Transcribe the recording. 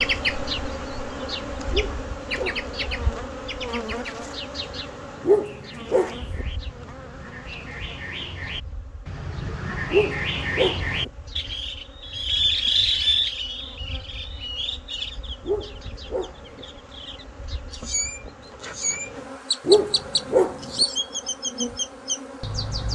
(no speech)